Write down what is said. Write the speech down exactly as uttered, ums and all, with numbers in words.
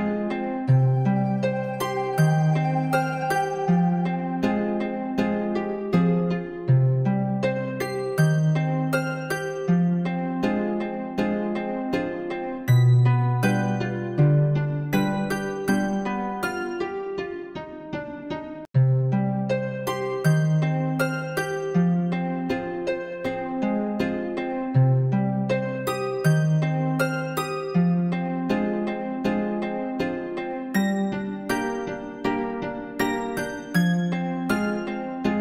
(no speech)